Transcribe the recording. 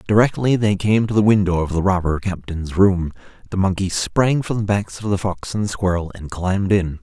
Directly they came to the window of the robber captain's room, the monkey sprang from the backs of the fox and the squirrel and climbed in.